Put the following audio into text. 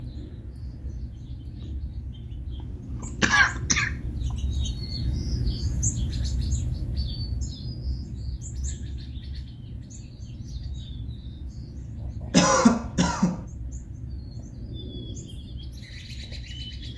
(no speech)